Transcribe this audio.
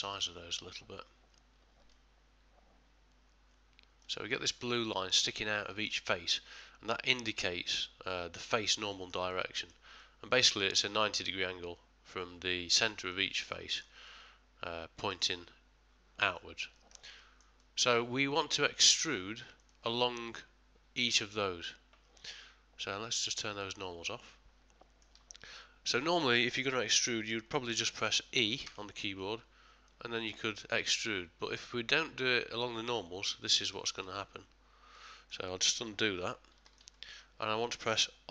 size of those a little bit. So we get this blue line sticking out of each face, and that indicates the face normal direction. And basically it's a 90-degree angle from the center of each face pointing outwards. So we want to extrude along each of those. So let's just turn those normals off. So normally if you're going to extrude, you'd probably just press E on the keyboard and then you could extrude, but if we don't do it along the normals, this is what's going to happen. So I'll just undo that, and I want to press